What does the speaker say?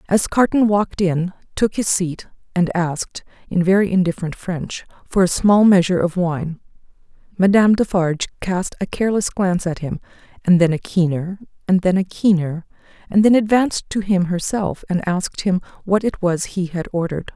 As Carton walked in, took his seat, and asked, in very indifferent French, for a small measure of wine, Madame Defarge cast a careless glance at him, and then a keener, and then a keener, and then advanced to him herself and asked him what it was he had ordered.